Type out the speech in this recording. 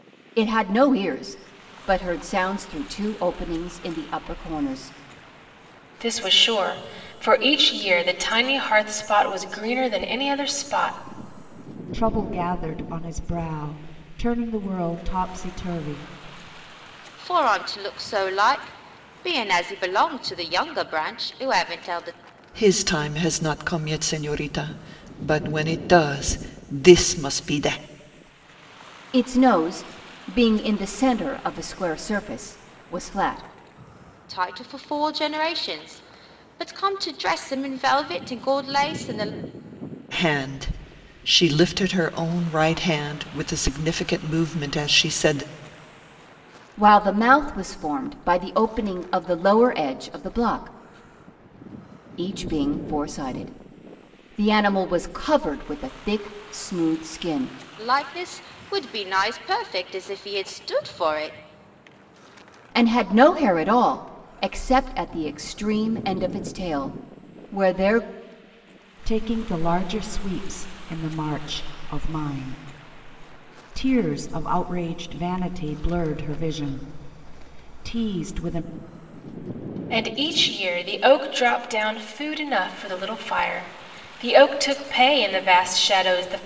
It had no ears, but heard sounds through 2 openings in the upper corners. This was sure, for each year the tiny hearth spot was greener than any other spot. Trouble gathered on his brow, turning the world topsy-turvy. For on to look so like, being as he belonged to the younger branch, who haven't held the... His time has not come yet, señorita, but when it does, this must be the... Its nose, being in the center of a square surface, was flat. Title for 4 generations, but come to dress them in velvet and gold lace and the... Hand. She lifted her own right hand with a significant movement as she said... While the mouth was formed by the opening of the lower edge of the block, each being 4-sided. The animal was covered with a thick, smooth skin. Likeness would be nigh as perfect as if he had stood for it. And had no hair at all, except at the extreme end of its tail, where there... Taking the larger sweeps in the march of mine. Tears of outraged vanity blurred her vision, teased with a... And each year the oak dropped down food enough for the little fire. The oak took pay in the vast shadows the